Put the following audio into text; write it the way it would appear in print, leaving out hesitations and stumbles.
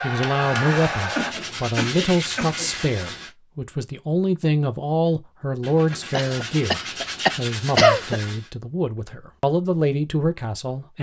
He was allowed no weapon but a little Scots spear, which was the only thing of all her lord's fair gear that his mother carried to the wood with her. Followed the lady to her castle,